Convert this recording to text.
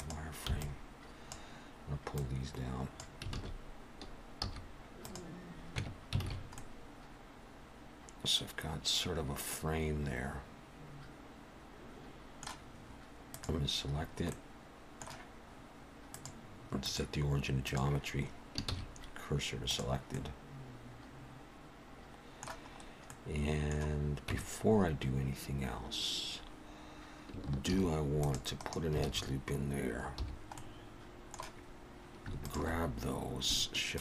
wireframe. I'm going to pull these down. So I've got sort of a frame there. I'm going to select it. Let's set the origin of geometry. Cursor to selected. And before I do anything else, do I want to put an edge loop in there? Grab those, shift